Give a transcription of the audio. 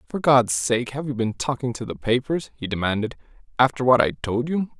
"For God's sake, have you been talking to the papers?" he demanded. "After what I told you?